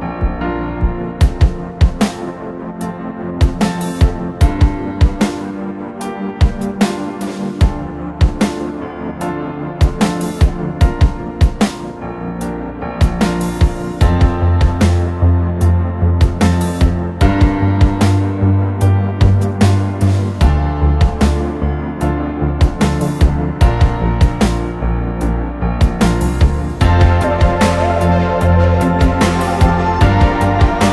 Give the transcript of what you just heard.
(no speech)